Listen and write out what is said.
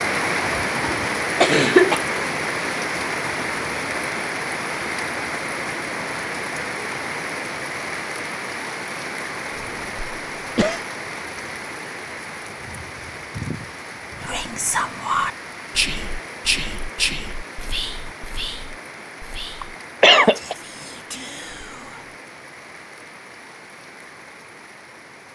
Bring someone. G. V.